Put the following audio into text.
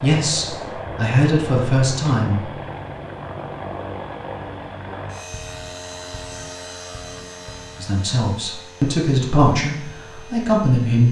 Yes, I heard it for the first time. Themselves. He took his departure. I accompanied him